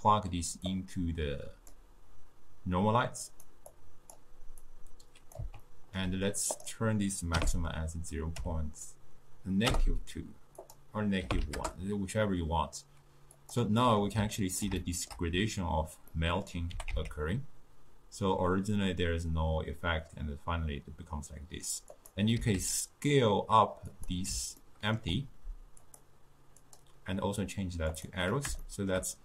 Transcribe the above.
plug this into the normalize, and let's turn this maximum as -2 or -1, whichever you want. So now we can actually see the degradation of melting occurring. So originally there is no effect, and then finally it becomes like this. And you can scale up this empty and also change that to arrows. So that's